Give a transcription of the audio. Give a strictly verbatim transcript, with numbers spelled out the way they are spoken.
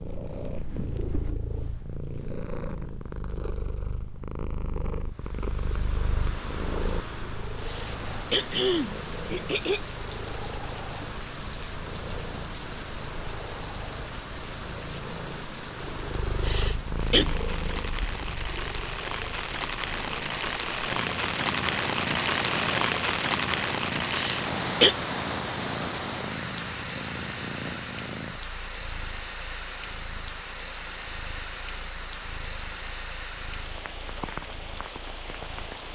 (no speech)